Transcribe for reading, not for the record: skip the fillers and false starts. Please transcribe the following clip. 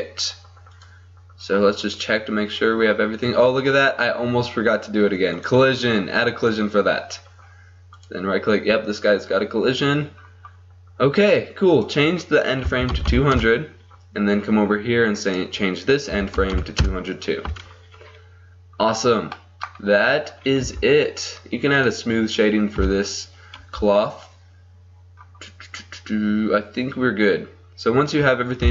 So let's just check to make sure we have everything. Oh, look at that. I almost forgot to do it again. Collision. Add a collision for that. Then right click. Yep, this guy's got a collision. Okay, cool. Change the end frame to 200. And then come over here and say change this end frame to 200 too. Awesome. That is it. You can add a smooth shading for this cloth. I think we're good. So once you have everything